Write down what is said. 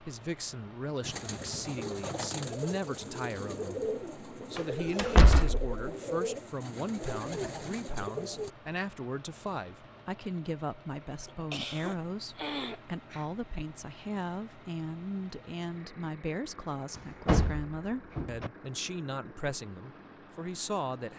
His vixen relished them exceedingly, and seemed never to tire of them, so that he increased his order first from 1 pound to 3 pounds, and afterward to 5. I can give up my best bow and arrows, and all the paints I have, and my bear's claws necklace, grandmother, and she not pressing them, for he saw that